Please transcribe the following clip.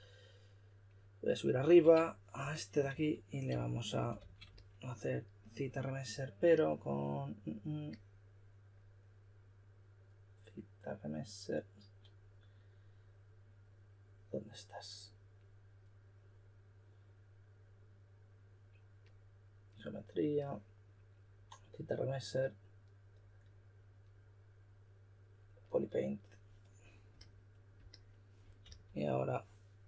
Voy a subir arriba a este de aquí y le vamos a hacer cita remeser, pero con cita remeser. ¿Dónde estás? Geometría, cita remeser, polypaint. Y ahora